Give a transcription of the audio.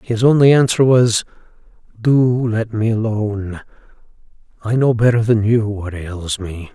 His only answer was, "Do let me alone. I know better than you what ails me."